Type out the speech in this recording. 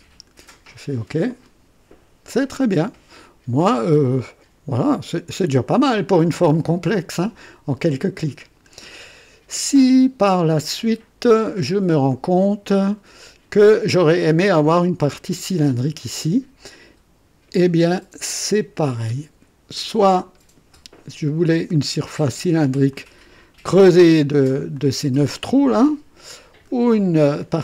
Je fais OK. C'est très bien. Moi, voilà, c'est déjà pas mal pour une forme complexe, hein, en quelques clics. Si par la suite, je me rends compte que j'aurais aimé avoir une partie cylindrique ici, eh bien, c'est pareil. Soit je voulais une surface cylindrique creusée de ces 9 trous là, ou une partie